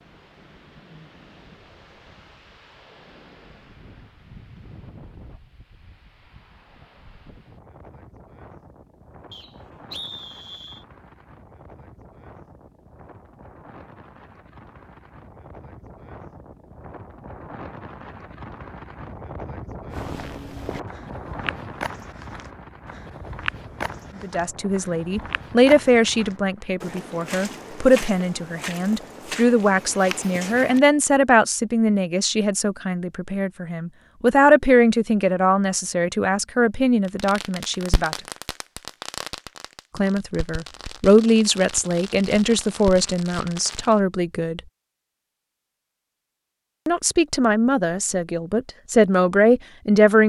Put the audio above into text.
The desk to his lady, laid a fair sheet of blank paper before her, put a pen into her hand, drew the wax lights near her, and then set about sipping the negus she had so kindly prepared for him, without appearing to think it at all necessary to ask her opinion of the document she was about to. Klamath River. Road leaves Rhett's Lake and enters the forest and mountains, tolerably good. "Not speak to my mother, Sir Gilbert," said Mowbray, endeavouring